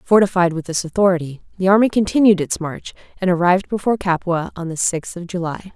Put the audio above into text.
Fortified with this authority, the army continued its march and arrived before Capua on the 6th of July.